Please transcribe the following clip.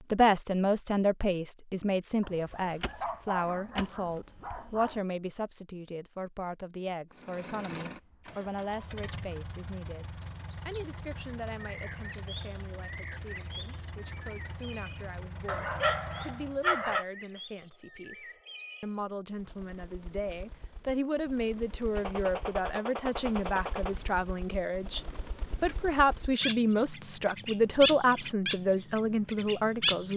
The best and most tender paste is made simply of eggs, flour and salt. Water may be substituted for part of the eggs for economy, or when a less rich paste is needed. Any description that I might attempt of the family life at Steventon, which closed soon after I was born, could be little better than a fancy piece. A model gentleman of his day, that he would have made the tour of Europe without ever touching the back of his traveling carriage. But perhaps we should be most struck with the total absence of those elegant little articles